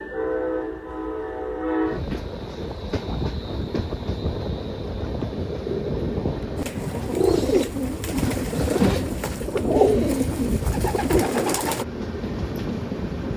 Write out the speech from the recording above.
(no speech)